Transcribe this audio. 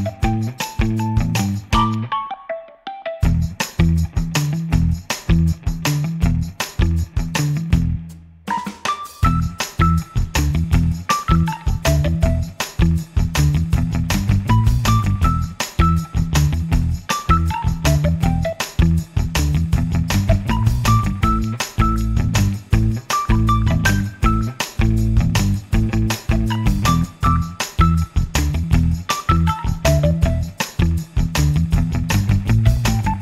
(no speech)